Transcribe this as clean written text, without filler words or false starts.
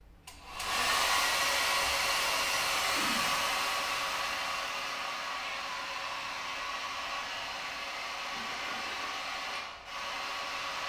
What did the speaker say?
(no speech)